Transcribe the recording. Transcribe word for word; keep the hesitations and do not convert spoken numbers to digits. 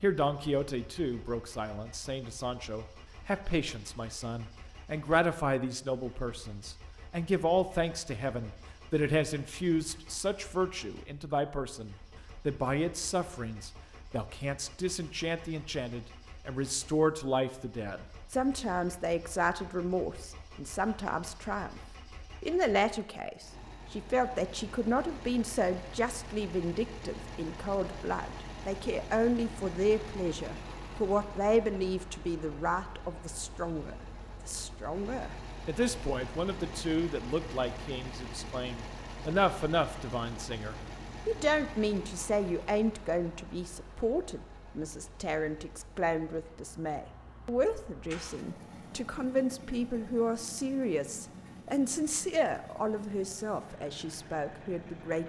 Here Don Quixote too broke silence, saying to Sancho, "Have patience, my son, and gratify these noble persons, and give all thanks to heaven that it has infused such virtue into thy person, that by its sufferings thou canst disenchant the enchanted and restore to life the dead." Sometimes they excited remorse, and sometimes triumph. In the latter case, she felt that she could not have been so justly vindictive in cold blood. They care only for their pleasure, for what they believe to be the right of the stronger. The stronger? At this point, one of the two that looked like kings exclaimed, "Enough, enough, divine singer." "You don't mean to say you ain't going to be supported?" Missus Tarrant exclaimed with dismay. "Worth addressing to convince people who are serious and sincere." Olive herself, as she spoke, heard the great